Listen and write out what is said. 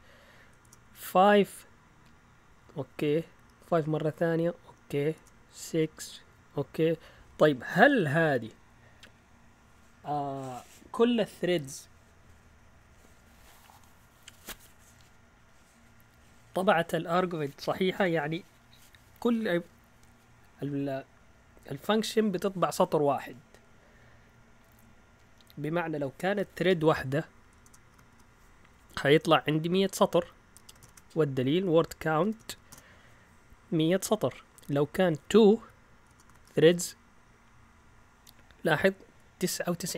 5 اوكي 5 مرة ثانية اوكي 6 اوكي. طيب هل هذه كل الثريدز طبعت الارجومنت صحيحة؟ يعني كل الفانكشن بتطبع سطر واحد، بمعنى لو كانت ثريد واحدة هيطلع عندي 100 سطر، والدليل word count 100 سطر. لو كان 2 threads لاحظ 99